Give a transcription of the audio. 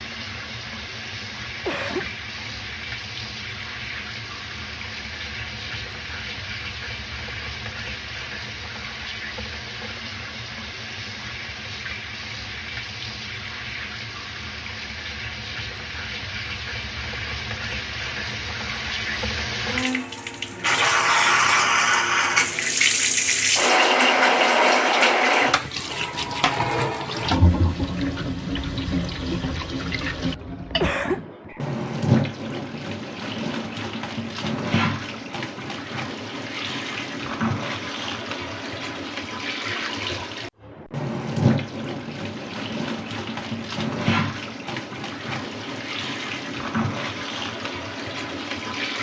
(no speech)